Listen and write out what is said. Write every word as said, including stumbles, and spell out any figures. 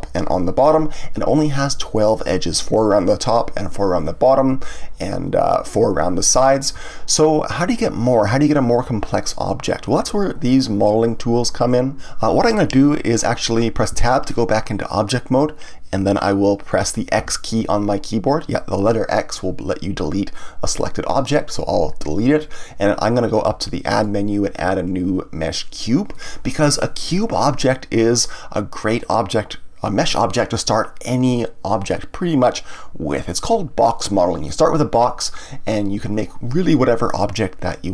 top and on the bottom. It only has twelve edges, four around the top and four around the bottom, and uh, four around the sides. So how do you get more? How do you get a more complex object? Well, that's where these modeling tools come in. Uh, what I'm going to do is actually press Tab to go back into object mode, and then I will press the X key on my keyboard. Yeah, the letter X will let you delete a selected object, so I'll delete it. And I'm going to go up to the Add menu and add a new mesh cube, because a cube object is a great object, a mesh object to start any object pretty much with. It's called box modeling. You start with a box and you can make really whatever object that you